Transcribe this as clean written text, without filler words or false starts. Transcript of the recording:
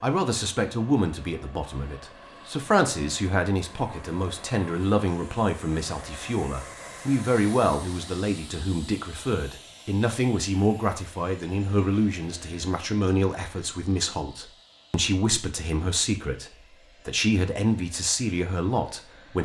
I rather suspect a woman to be at the bottom of it. Sir Francis, who had in his pocket a most tender and loving reply from Miss Altifiorla, knew very well who was the lady to whom Dick referred. In nothing was he more gratified than in her allusions to his matrimonial efforts with Miss Holt, and she whispered to him her secret, that she had envied Cecilia her lot